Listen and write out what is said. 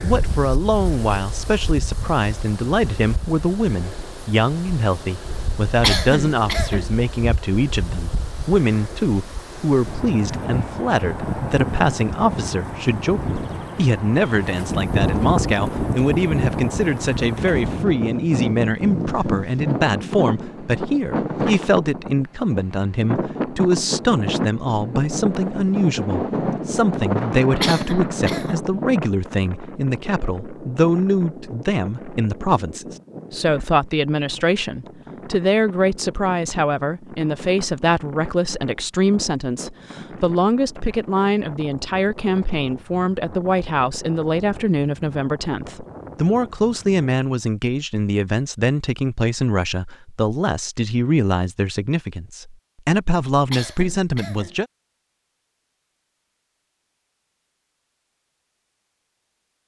What for a long while especially surprised and delighted him were the women, young and healthy, without a dozen officers making up to each of them. Women, too, who were pleased and flattered that a passing officer should joke with them. He had never danced like that in Moscow, and would even have considered such a very free and easy manner improper and in bad form, but here he felt it incumbent on him to astonish them all by something unusual, something they would have to accept as the regular thing in the capital, though new to them in the provinces. So thought the administration. To their great surprise, however, in the face of that reckless and extreme sentence, the longest picket line of the entire campaign formed at the White House in the late afternoon of November 10th. The more closely a man was engaged in the events then taking place in Russia, the less did he realize their significance. Anna Pavlovna's presentiment was just